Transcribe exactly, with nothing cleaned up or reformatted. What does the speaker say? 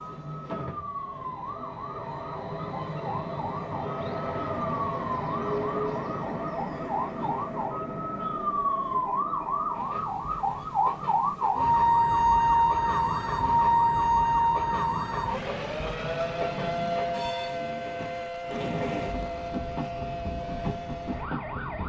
(no speech)